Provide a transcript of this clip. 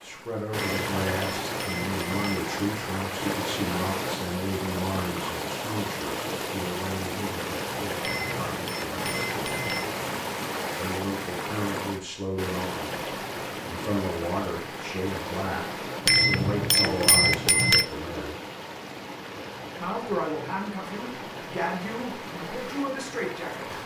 Spread over with my ass and move among the tree trunks. You can see rocks and moving lines and structures that feel around the and the local current moves slowly on. In front of the water, shaded black, some white color eyes that look at red. Now, or I will handcuff you, gag you, and put you in the straitjacket.